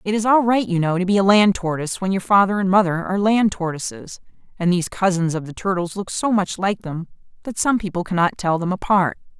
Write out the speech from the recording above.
It is all right, you know, to be a land tortoise when your father and mother are land tortoises, and these cousins of the turtles look so much like them that some people cannot tell them apart.